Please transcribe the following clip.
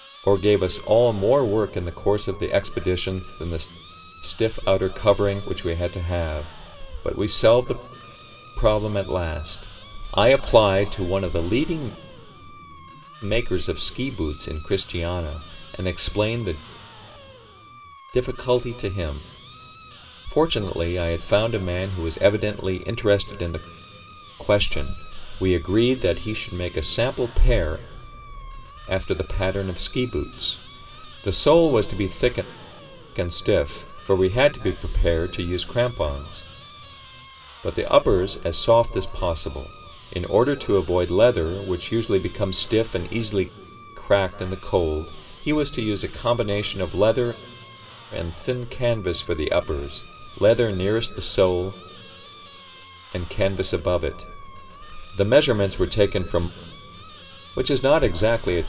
or gave us all more work in the course of the expedition than the stiff outer covering which we had to have. But we solved the problem at last. I applied to one of the leading makers of ski boots in Christiania and explained the difficulty to him. Fortunately, I had found a man who was evidently interested in the question. We agreed that he should make a sample pair after the pattern of ski boots. The sole was to be thick and stiff, for we had to be prepared to use crampons, but the uppers as soft as possible, in order to avoid leather, which usually becomes stiff and easily cracked in the cold. He was to use a combination of leather and thin canvas for the uppers, leather nearest the sole and canvas above it. The measurements were taken from, which is not exactly a